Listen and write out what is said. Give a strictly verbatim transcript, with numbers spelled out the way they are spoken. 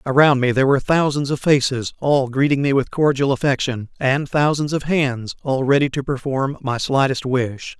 Around me there were thousands of faces, all greeting me with cordial affection, and thousands of hands, all ready to perform my slightest wish.